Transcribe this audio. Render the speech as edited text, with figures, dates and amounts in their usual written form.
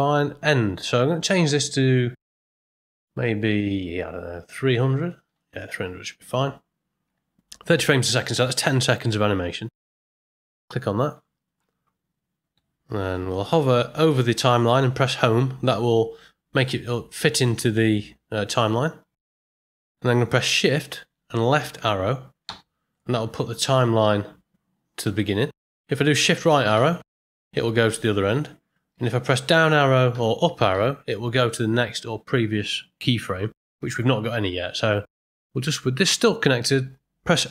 Fine, end. So I'm going to change this to maybe, I don't know, 300. Yeah, 300 should be fine. 30 frames a second, so that's 10 seconds of animation. Click on that. Then we'll hover over the timeline and press home. That will make it fit into the timeline. And then I'm going to press shift and left arrow, and that will put the timeline to the beginning. If I do shift right arrow, it will go to the other end. And if I press down arrow or up arrow, it will go to the next or previous keyframe, which we've not got any yet. So we'll just, with this still connected, press